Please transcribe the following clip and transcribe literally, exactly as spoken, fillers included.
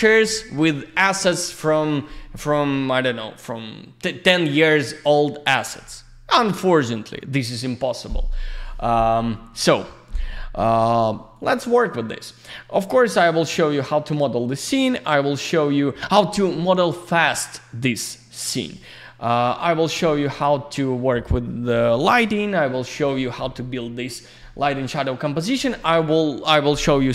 shares with assets from, from I don't know, from ten years old assets. Unfortunately, this is impossible. Um, so, uh, let's work with this. Of course, I will show you how to model the scene. I will show you how to model fast this scene. Uh, I will show you how to work with the lighting. I will show you how to build this light and shadow composition. I will, I will show you